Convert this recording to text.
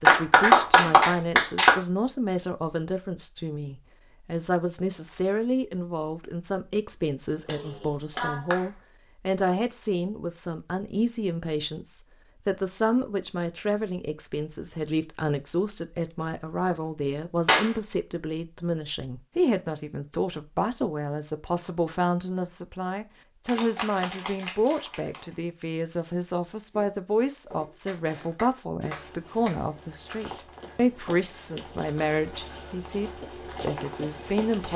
This reproach to my finances was not a matter of indifference to me, as I was necessarily involved in some expenses at Osbaldistone Hall, and I had seen with some uneasy impatience that the sum which my travelling expenses had left unexhausted at my arrival there was imperceptibly diminishing. He had not even thought of Butterwell as a possible fountain of supply, till his mind had been brought back to the affairs of his office by the voice of Sir Raffle Buffle at the corner of the street. "I pressed since my marriage," he said, "that it has been impossible